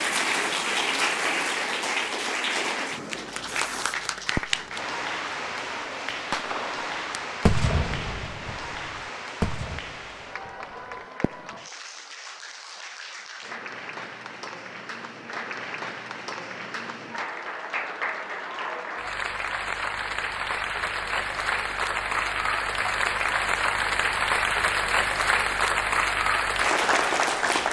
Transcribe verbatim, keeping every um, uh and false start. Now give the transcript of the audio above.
(no speech)